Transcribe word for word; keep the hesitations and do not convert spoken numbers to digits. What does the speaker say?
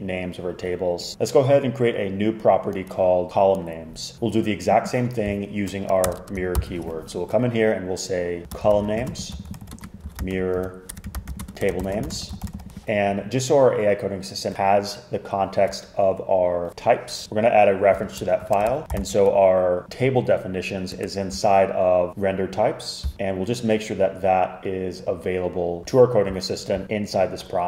names of our tables. Let's go ahead and create a new property called column names. We'll do the exact same thing using our mirror keyword. So we'll come in here and we'll say column names, mirror table names. And just so our A I coding assistant has the context of our types, we're going to add a reference to that file. And so our table definitions is inside of render types. And we'll just make sure that that is available to our coding assistant inside this process.